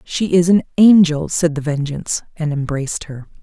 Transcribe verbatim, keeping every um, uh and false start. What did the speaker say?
"She is an angel," said the Vengeance, and embraced her.